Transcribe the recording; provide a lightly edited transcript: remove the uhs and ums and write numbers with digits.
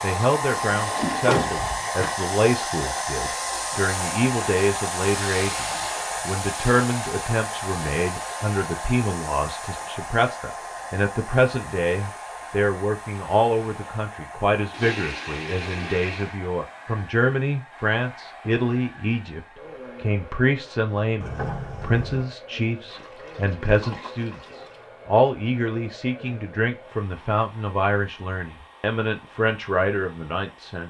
They held their ground successfully, as the lay schools did, during the evil days of later ages, when determined attempts were made under the penal laws to suppress them. And at the present day, they are working all over the country quite as vigorously as in days of yore. From Germany, France, Italy, Egypt, came priests and laymen, princes, chiefs, and peasant students, all eagerly seeking to drink from the fountain of Irish learning. Eminent French writer of the 9th century